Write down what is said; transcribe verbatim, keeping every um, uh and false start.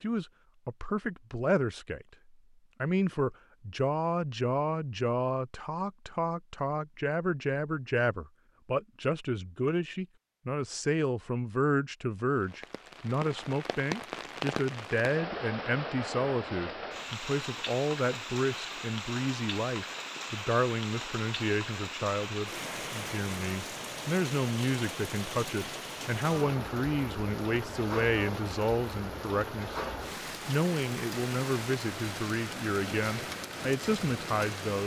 She was a perfect blatherskate. I mean, for jaw, jaw, jaw, talk, talk, talk, jabber, jabber, jabber. But just as good as she, not a sail from verge to verge, not a smoke bank, just a dead and empty solitude in place of all that brisk and breezy life, the darling mispronunciations of childhood. Dear me, and there's no music that can touch it, and how one grieves when it wastes away and dissolves in correctness. Knowing it will never visit his bereaved ear again, I had systematized those